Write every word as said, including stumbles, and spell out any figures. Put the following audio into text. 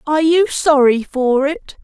Are you sorry for it?